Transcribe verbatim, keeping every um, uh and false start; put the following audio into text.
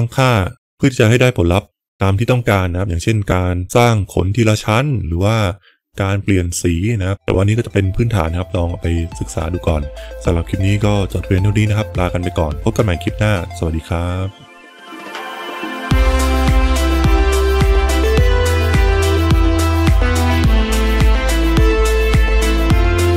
ค่าเพื่อจะให้ได้ผลลัพธ์ตามที่ต้องการนะครับอย่างเช่นการสร้างขนทีละชั้นหรือว่าการเปลี่ยนสีนะครับแต่วันนี้ก็จะเป็นพื้นฐานนะครับลองไปศึกษาดูก่อนสำหรับคลิปนี้ก็จบเพียงเท่านี้นะครับลากันไปก่อนพบกันใหม่คลิปหน้าสวัสดีครับ